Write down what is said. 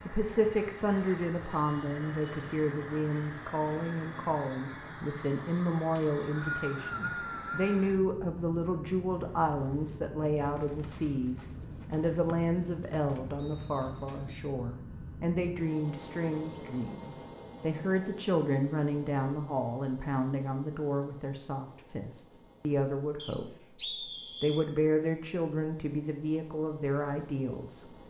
The Pacific thundered in upon them. They could hear the winds calling and calling with an immemorial invitation. They knew of the little jeweled islands that lay out of the seas, and of the lands of eld on the far, far shore. And they dreamed strange dreams. They heard the children running down the hall and pounding on the door with their soft fists. The other would hope. They would bear their children to be the vehicle of their ideals.